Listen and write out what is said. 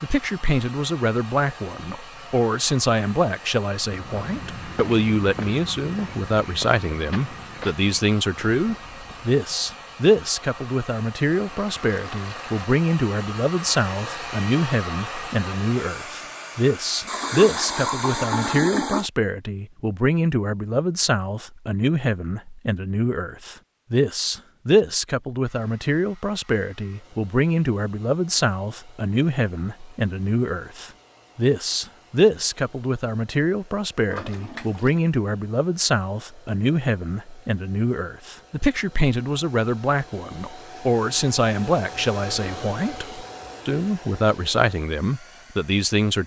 The picture painted was a rather black one, or since I am black, shall I say white? But will you let me assume, without reciting them, that these things are true? This, coupled with our material prosperity, will bring into our beloved South a new heaven and a new earth. This, coupled with our material prosperity, will bring into our beloved South a new heaven and a new earth. This, coupled with our material prosperity, will bring into our beloved South a new heaven and a new earth. This, coupled with our material prosperity, will bring into our beloved South a new heaven and a new earth. The picture painted was a rather black one, or since I am black, shall I say white? Without reciting them, that these things are